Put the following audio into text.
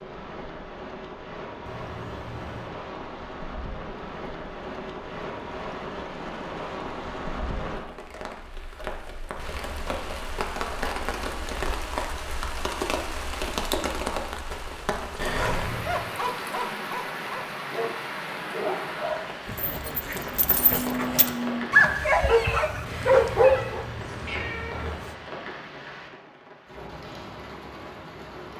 (no speech)